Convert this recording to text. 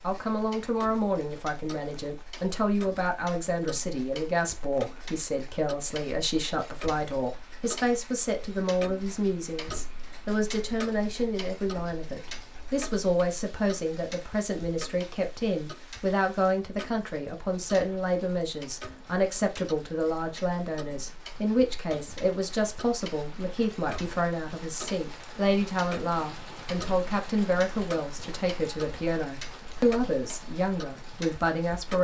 I'll come along tomorrow morning if I can manage it, and tell you about Alexandra City and the gas bore," he said carelessly as she shut the fly door. His face was set to the mould of his musings. There was determination in every line of it. This was always supposing that the present Ministry kept in, without going to the country, upon certain labour measures unacceptable to the large landowners, in which case it was just possible McKeith might be thrown out of his seat. Lady Tallant laughed, and told Captain Vereker Wells to take her to the piano. 2 others, younger, with budding aspirations,